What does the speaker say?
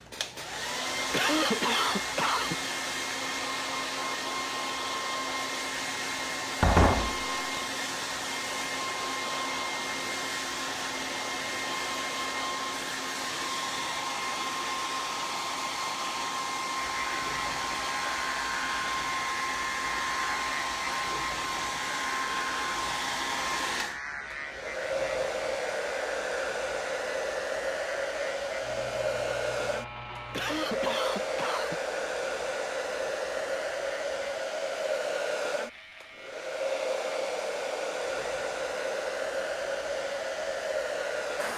(no speech)